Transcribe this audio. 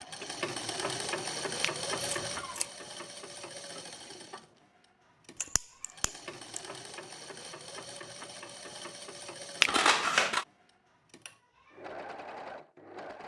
(no speech)